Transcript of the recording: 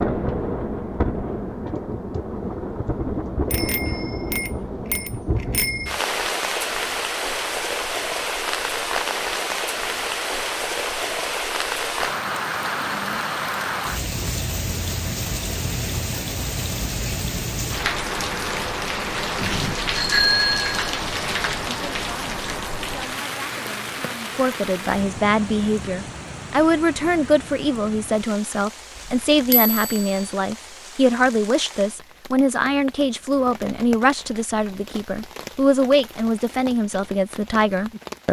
Forfeited by his bad behavior. I would return good for evil, he said to himself, and save the unhappy man's life. He had hardly wished this, when his iron cage flew open and he rushed to the side of the keeper, who was awake and was defending himself against the tiger.